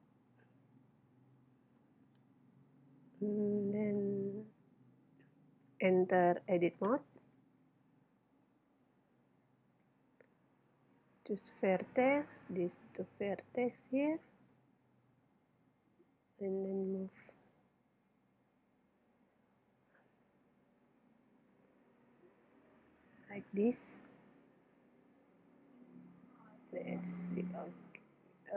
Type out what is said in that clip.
Then enter edit mode, choose vertex, this to vertex here, and then move. Like this. Let's see. Okay.